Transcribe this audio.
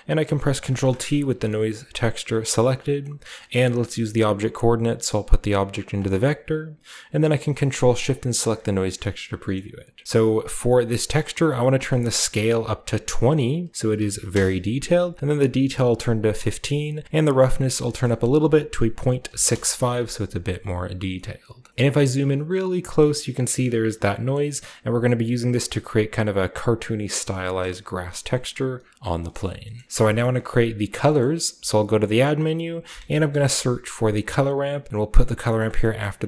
And I can press Ctrl-T with the noise texture selected, and let's use the object coordinates, so I'll put the object into the vector, and then I can Ctrl-Shift and select the noise texture to preview it. So for this texture, I want to turn the scale up to 20, so it is very detailed, and then the detail I'll turn to 15, and the roughness I'll turn up a little bit to a 0.65, so it's a bit more detailed. And if I zoom in really close, you can see there's that noise, and we're going to be using this to create kind of a cartoony stylized grass texture on the plane. So I now want to create the colors, so I'll go to the add menu, and I'm going to search for the color ramp, and we'll put the color ramp here after